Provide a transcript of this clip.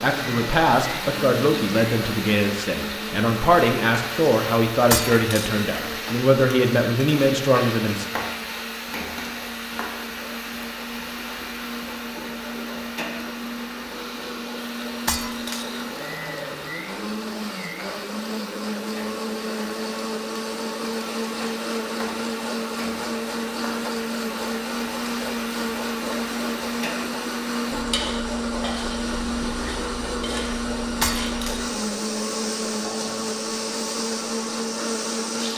After the repast, Utgard Loki led them to the gate of the city, and on parting asked Thor how he thought his journey had turned out, and whether he had met with any men stronger than himself.